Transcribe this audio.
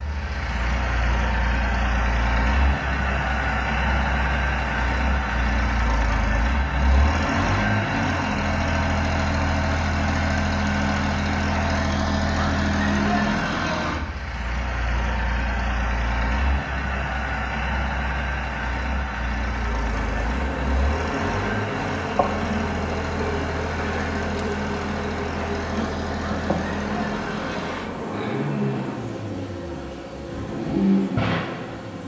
(no speech)